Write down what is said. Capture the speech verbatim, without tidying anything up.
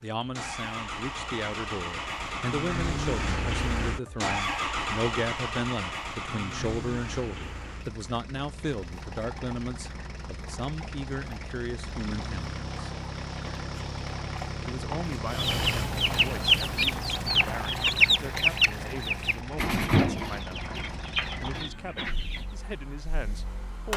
The ominous sounds reached the outer door, and the women and children pressing into the throng. No gap had been left between shoulder and shoulder that was not now filled with the dark lineaments of some eager and curious human countenance. It was only by a voice that reached the baron that their captain was able for the moment to catch him by that hand. And with his cabin, his head in his hands,